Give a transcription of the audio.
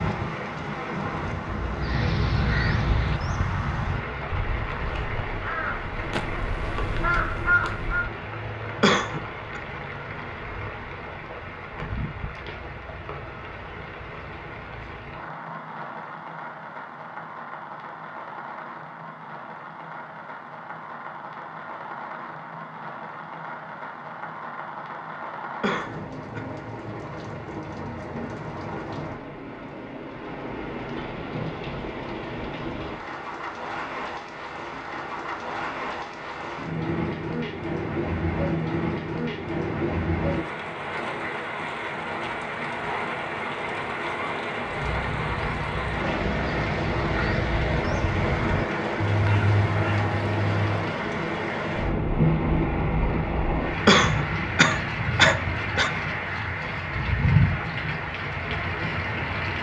(no speech)